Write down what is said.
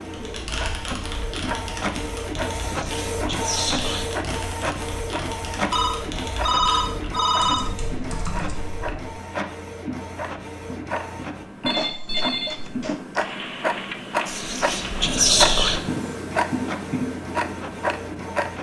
(no speech)